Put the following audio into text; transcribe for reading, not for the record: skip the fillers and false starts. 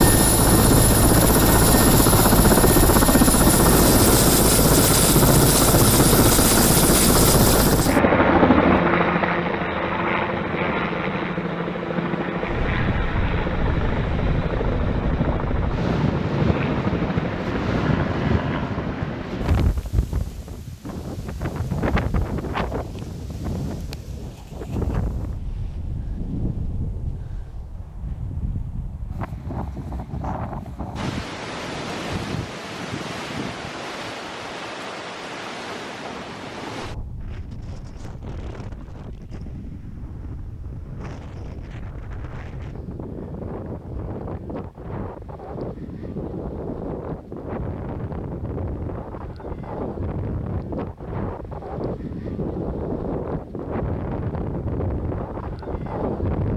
(no speech)